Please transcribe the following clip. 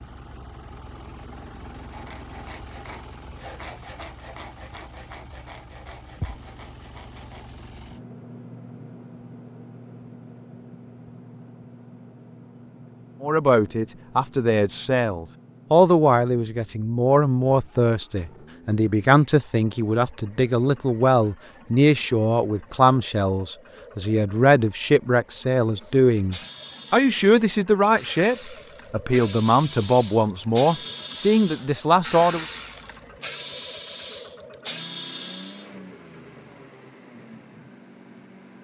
More about it after they had sailed. All the while he was getting more and more thirsty, and he began to think he would have to dig a little well near shore with clamshells, as he had read of shipwrecked sailors doing. "Are you sure this is the right ship?" appealed the man to Bob once more, seeing that this last order